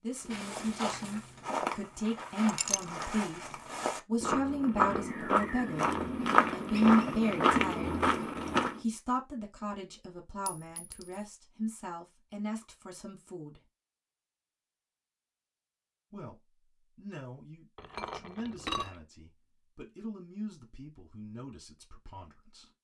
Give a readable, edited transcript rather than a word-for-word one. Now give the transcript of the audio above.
This famous magician could take any form he pleased, was traveling about as a poor beggar, and being very tired, he stopped at the cottage of a plowman to rest himself and asked for some food. "Well, no, you have tremendous vanity, but it'll amuse the people who notice its preponderance.